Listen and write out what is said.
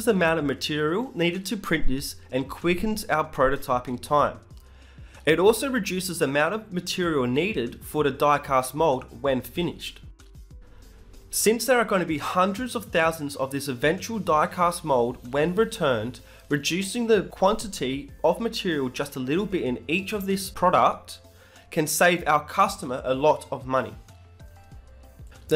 the amount of material needed to print this and quickens our prototyping time. It also reduces the amount of material needed for the die-cast mold when finished. Since there are going to be hundreds of thousands of this eventual die-cast mold when returned, reducing the quantity of material just a little bit in each of this product can save our customer a lot of money.